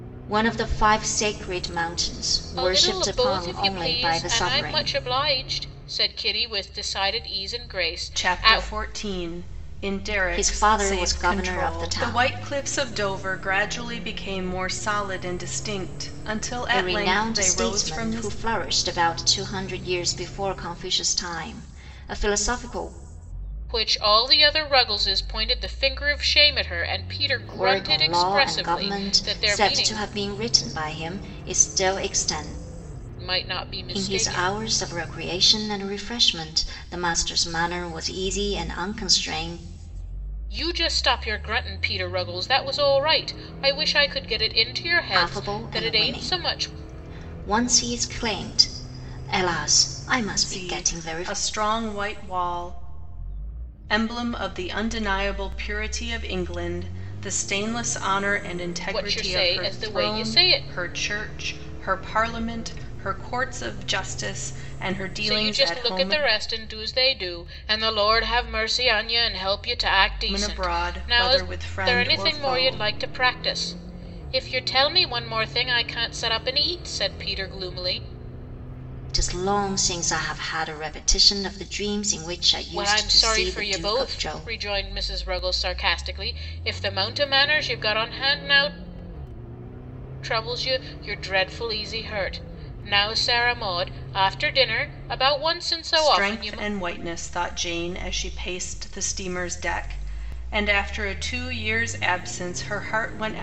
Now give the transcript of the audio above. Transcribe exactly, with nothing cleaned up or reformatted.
one of the five sacred mountains, worshipped upon only by the sovereign. I'm much obliged, said Kitty with decided ease and grace. Chapter At fourteen. In Derek's His father was governor control. of the town. The white cliffs of Dover gradually became more solid and distinct, until at length they rose from... A renowned statesman who flourished about two hundred years before Confucius' time, a philosophical... which all the other Ruggleses pointed the finger of shame at her, and Peter grunted expressively that their said meaning to have been written by him is still extant. Might not be mistaken. In his hours of recreation and refreshment, the master's manner was easy and unconstrained. You just stop your grunting, Peter Ruggles. That was all right. I wish I could get it into your head that it ain't so much. Once he exclaimed, "Alas, I must be getting very..." A strong white wall, emblem of the undeniable purity of England, the stainless honor and integrity of her throne, her church, her parliament, her courts of justice, and her dealings at home. So you just look at the rest and do as they do, and the Lord have mercy on you and help you to act decent. Abroad, now, is there anything more you'd like to practice? If you tell me one more thing, I can't sit up and eat, said Peter gloomily. It is long since I have had a repetition of the dreams in which I used well, to see the Duke of Zhou. Well, I'm sorry for you both, rejoined Missus Ruggles sarcastically. If the amount of manners you've got on hand now troubles you, you're dreadful easy hurt. Now, Sarah Maud, after dinner, about once in so often you... Strength and whiteness, thought Jane as she paced the steamer's deck, and after a two years' absence her heart went